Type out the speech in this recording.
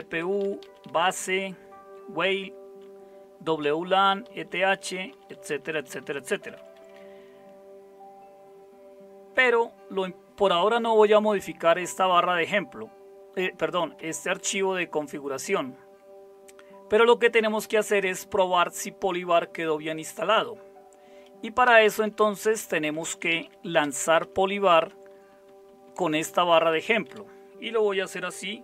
GPU, base, Whale, WLAN, ETH, etcétera, etcétera, etcétera. Pero por ahora no voy a modificar esta barra de ejemplo, este archivo de configuración. Pero lo que tenemos que hacer es probar si Polybar quedó bien instalado. Y para eso entonces tenemos que lanzar Polybar con esta barra de ejemplo. Y lo voy a hacer así